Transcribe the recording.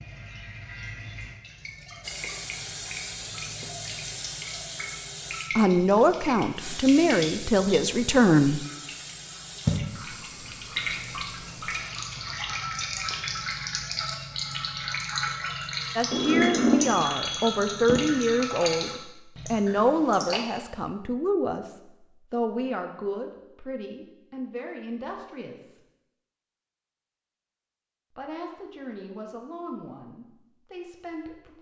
On no account to marry till his return. Thus here we are, over 30 years old, and no lover has come to woo us, though we are good, pretty, and very industrious. But as the journey was a long one, they spent